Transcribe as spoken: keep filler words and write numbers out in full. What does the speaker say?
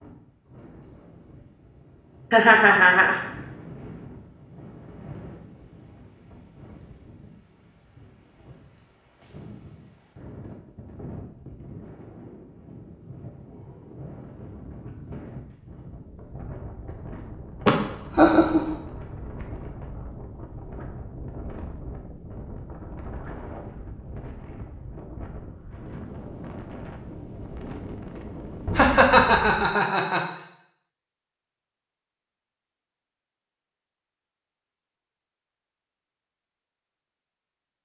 (no speech)